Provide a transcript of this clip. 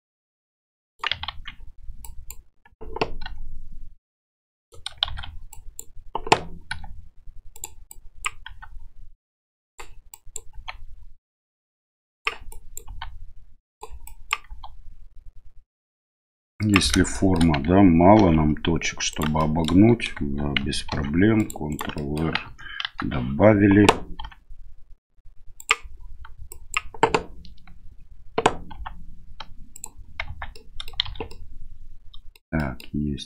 Если форма, да, мало нам точек, чтобы обогнуть, да, без проблем, Ctrl-R добавили. Так, есть.